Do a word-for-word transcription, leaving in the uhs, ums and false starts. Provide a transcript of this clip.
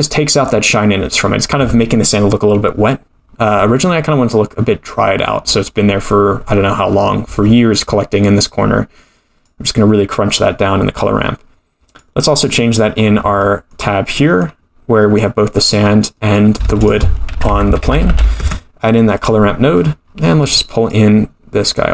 just takes out that shininess from it. It's kind of making the sand look a little bit wet. Uh, originally, I kind of wanted to look a bit dried out, so it's been there for, I don't know how long, for years collecting in this corner. I'm just going to really crunch that down in the color ramp. Let's also change that in our tab here, where we have both the sand and the wood on the plane. Add in that color ramp node, and let's just pull in this guy